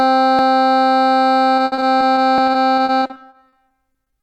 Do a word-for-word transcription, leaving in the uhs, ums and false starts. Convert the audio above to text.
(no speech)